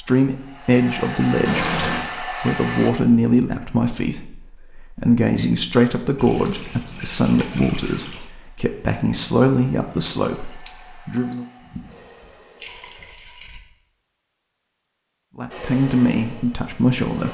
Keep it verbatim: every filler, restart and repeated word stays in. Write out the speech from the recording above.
extreme edge of the ledge, where the water nearly lapped my feet, and gazing straight up the gorge at the sunlit waters, kept backing slowly up the slope, driven. Black came to me and touched my shoulder.